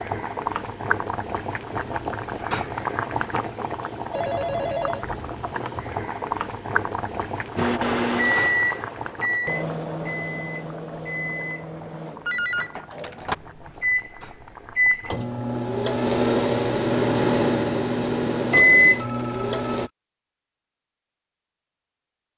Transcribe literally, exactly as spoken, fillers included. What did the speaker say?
(no speech)